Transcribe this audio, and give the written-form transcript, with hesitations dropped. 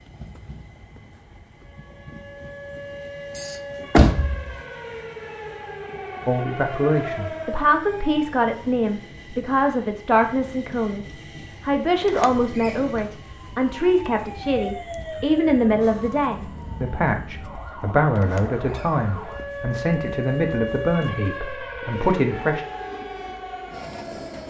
Holy Declaration. The path of peace got its name because of its darkness and coolness, how bushes almost met over it, and trees kept it shady, even in the middle of the day. The patch, a barrow load at a time, and sent it to the middle of the burn heap, and put in fresh